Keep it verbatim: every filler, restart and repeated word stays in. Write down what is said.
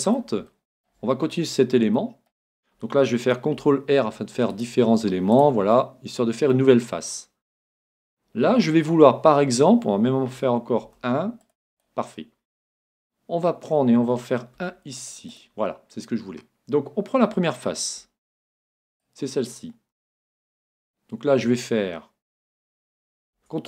On va continuer cet élément. Donc là, je vais faire contrôle R afin de faire différents éléments. Voilà, histoire de faire une nouvelle face. Là, je vais vouloir, par exemple, on va même en faire encore un. Parfait. On va prendre et on va en faire un ici. Voilà, c'est ce que je voulais. Donc, on prend la première face. C'est celle-ci. Donc là, je vais faire